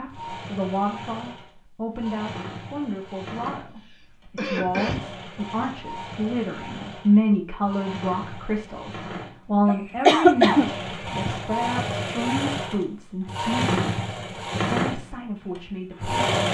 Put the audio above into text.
The waterfall opened out a wonderful grotto, its walls and arches glittering with many colored rock crystals, while in every nook were spread out strange fruits and seeds, the very sight of which made the